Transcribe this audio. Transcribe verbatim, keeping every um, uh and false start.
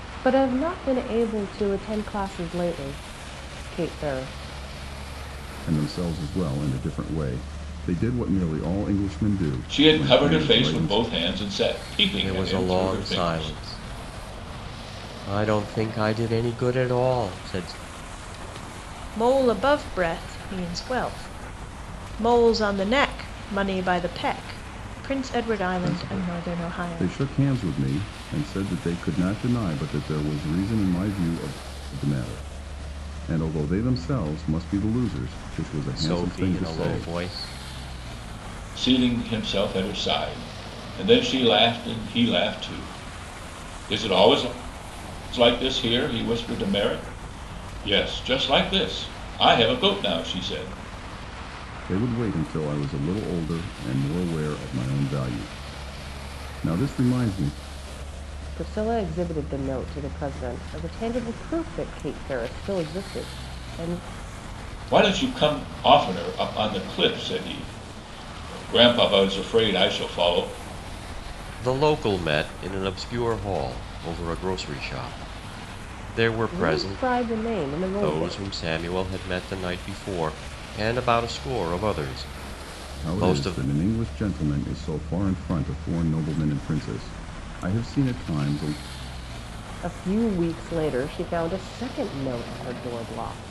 but I've not been able to attend classes lately. Kate Ferris. And themselves as well, in a different way. They did what nearly all Englishmen do. She had covered her face with both hands and sat peeping at him through her fingers. There was a long silence. I don't think I did any good at all, said... Mole above breath means wealth. Moles on the neck, money by the peck. Prince Edward Island and Northern Ohio. They shook hands with me and said that they could not deny but that there was reason in my view of the matter. And although they themselves must be the losers, which was a handsome thing to say. Sophie in a low voice. Seating himself at her side. And then she laughed and he laughed too. Is it always like this here? He whispered to Merritt. Yes, just like this. I have a goat now, she said. They would wait until I was a little older and more aware of my own value. Now this reminds me. Priscilla exhibited the note to the president as a tangible proof that Kate Ferris still existed, and... Why don't you come oftener up on the cliff, said he. Grandpapa is afraid I shall follow. The local met in an obscure hall over a grocery shop. There were present the name in the those whom Samuel had met the night before, and about a score of others. How Most it is of that an English gentleman is so far in front of foreign noblemen and princes. I have seen at times... A few weeks later, she found a second note on her door block.